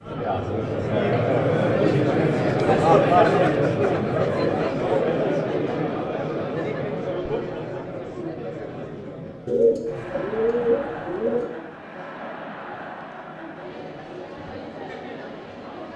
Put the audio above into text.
(no speech)